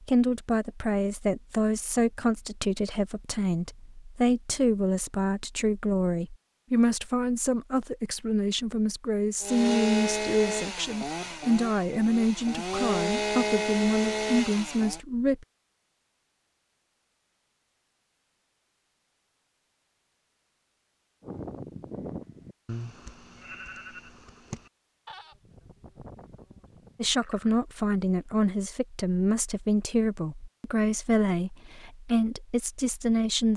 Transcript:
kindled by the praise that those so constituted have obtained, they too will aspire to true glory. You must find some other explanation for Miss Grey's seemingly mysterious action, and I am an agent of crime other than one of England's most reputable. The shock of not finding it on his victim must have been terrible. Grey's valet and its destination